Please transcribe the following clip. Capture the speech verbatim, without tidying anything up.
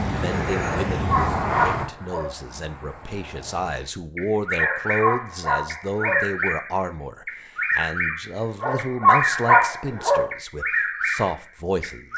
Men and women with raked noses and rapacious eyes, who wore their clothes as though they were armor, and of little mouse-like spinsters with soft voices